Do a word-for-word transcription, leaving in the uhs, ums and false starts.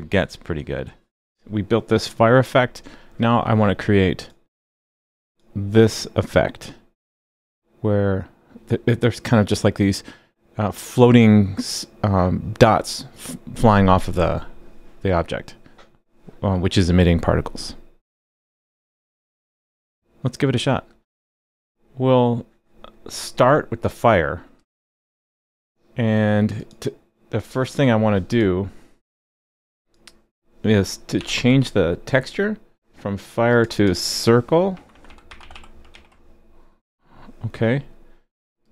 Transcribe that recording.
gets pretty good. We built this fire effect. Now I want to create this effect where th there's kind of just like these uh, floating um, dots f flying off of the, the object, uh, which is emitting particles. Let's give it a shot. We'll start with the fire. And to, the first thing I want to do is to change the texture from fire to circle. Okay.